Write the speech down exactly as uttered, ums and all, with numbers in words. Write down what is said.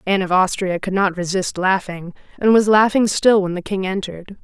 Anne of Austria could not resist laughing, and was laughing still when the king entered.